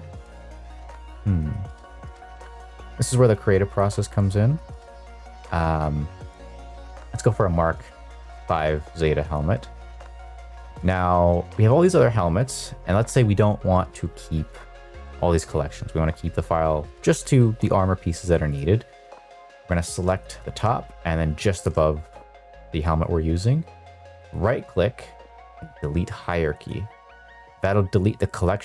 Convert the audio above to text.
This is where the creative process comes in. Let's go for a Mark 5 Zeta helmet. Now, we have all these other helmets, and let's say we don't want to keep all these collections. We want to keep the file just to the armor pieces that are needed. We're going to select the top, and then just above the helmet we're using, right-click, delete hierarchy. That'll delete the collection